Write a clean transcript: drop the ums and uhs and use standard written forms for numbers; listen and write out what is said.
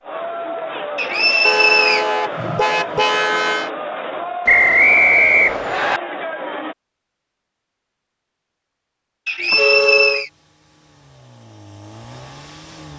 (no speech)